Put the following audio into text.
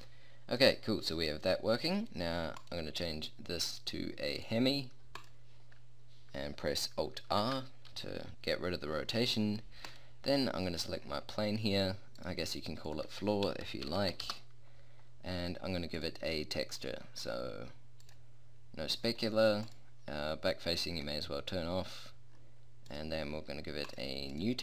Okay, cool, so we have that working. Now I'm going to change this to a Hemi and press Alt R to get rid of the rotation. Then I'm going to select my plane here, I guess you can call it floor if you like, and I'm going to give it a texture, so no specular, back facing you may as well turn off, and then we're going to give it a new